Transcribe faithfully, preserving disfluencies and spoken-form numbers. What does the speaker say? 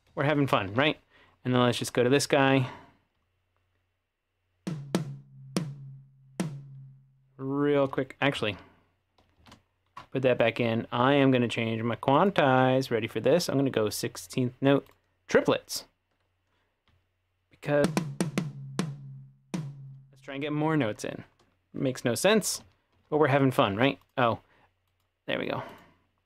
we're having fun, right? And then let's just go to this guy. Real quick, actually, put that back in. I am going to change my quantize. Ready for this? I'm going to go sixteenth note triplets. Because let's try and get more notes in. Makes no sense, but we're having fun, right? Oh, there we go.